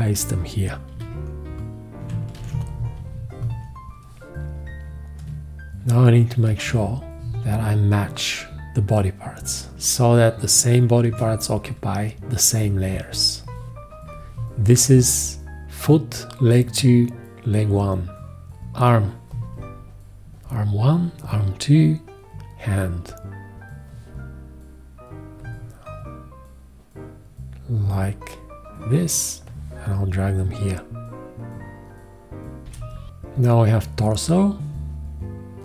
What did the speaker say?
place them here. Now I need to make sure that I match the body parts so that the same body parts occupy the same layers. This is foot, leg 2, leg 1, arm 1, arm 2, hand. Like this, and I'll drag them here. Now we have torso.